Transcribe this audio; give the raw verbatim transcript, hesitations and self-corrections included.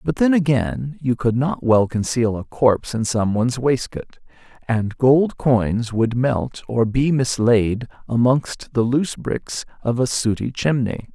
But then again, you could not well conceal a corpse in someone's waistcoat, and gold coins would melt or be mislaid amongst the loose bricks of a sooty chimney.